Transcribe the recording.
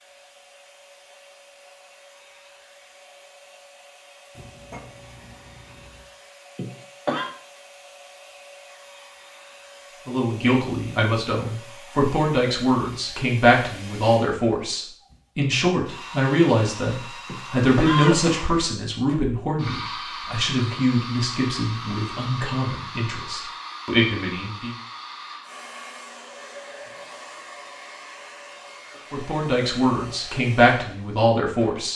A little guiltily, I must own, for Thorndyke's words came back to me with all their force. In short, I realized that, had there been no such person as Reuben Hornby, I should have viewed Miss Gibson with uncommon interest. Ignominy. For Thorndyke's words came back to me with all their force.